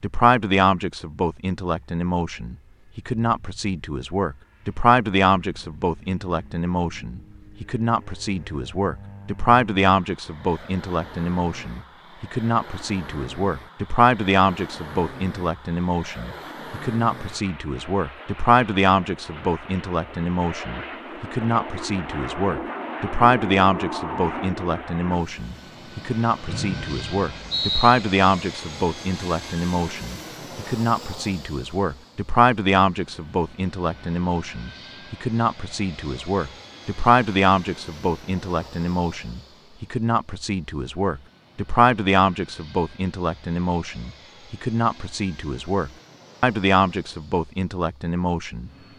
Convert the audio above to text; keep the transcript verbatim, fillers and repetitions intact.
Deprived of the objects of both intellect and emotion, he could not proceed to his work. Deprived of the objects of both intellect and emotion, he could not proceed to his work. Deprived of the objects of both intellect and emotion, he could not proceed to his work. Deprived of the objects of both intellect and emotion, he could not proceed to his work. Deprived of the objects of both intellect and emotion, he could not proceed to his work. Deprived of the objects of both intellect and emotion, he could not proceed to his work. Deprived of the objects of both intellect and emotion, he could not proceed to his work. Deprived of the objects of both intellect and emotion, he could not proceed to his work. Deprived of the objects of both intellect and emotion, he could not proceed to his work. Deprived of the objects of both intellect and emotion, he could not proceed to his work. Deprived of the objects of both intellect and emotion,